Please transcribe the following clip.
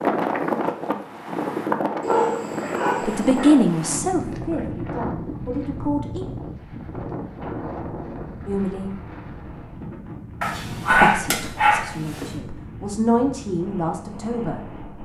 But the beginning was so very dark that it poured in. Emily Bassett was 19 last October.